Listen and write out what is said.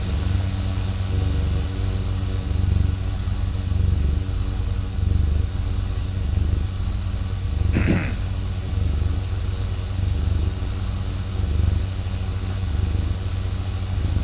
(no speech)